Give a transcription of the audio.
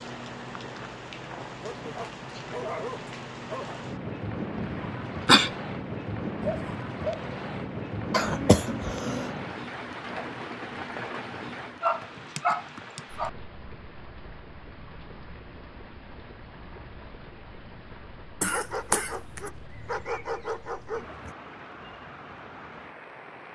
(no speech)